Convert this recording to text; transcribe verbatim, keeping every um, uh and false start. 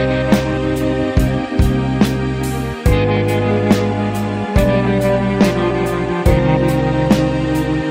(no speech)